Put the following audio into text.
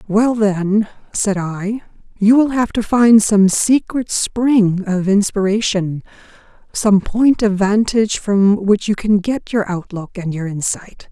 "Well then," said I, "you will have to find some secret spring of inspiration, some point of vantage from which you can get your outlook and your insight.